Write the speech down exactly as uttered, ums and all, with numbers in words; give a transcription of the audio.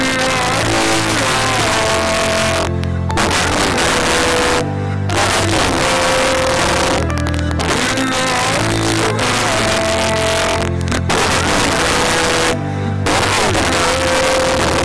(no speech)